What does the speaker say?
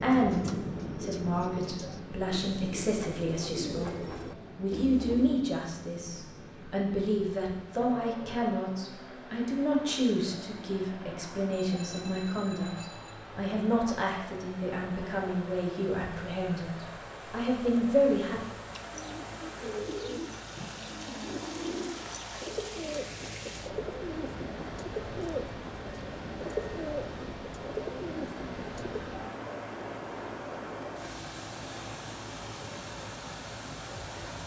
"And," said Margaret, blushing excessively as she spoke, "will you do me justice, and believe that though I do not choose to give explanations of my conduct, I have not acted in the unbecoming way you apprehended. I have been very happy."